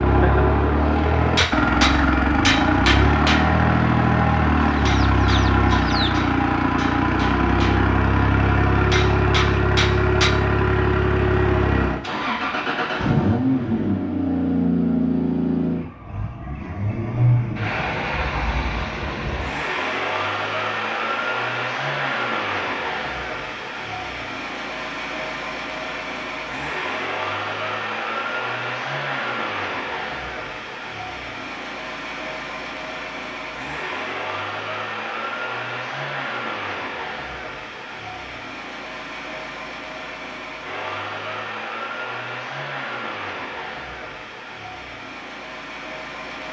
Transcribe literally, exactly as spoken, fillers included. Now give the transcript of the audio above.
(no speech)